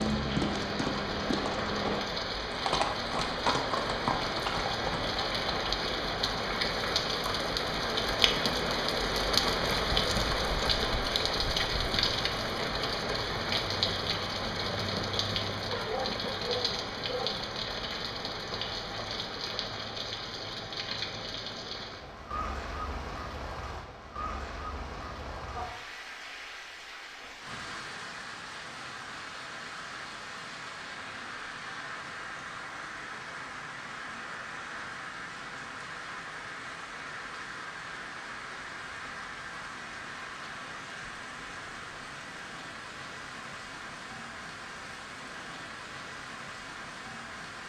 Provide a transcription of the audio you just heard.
(no speech)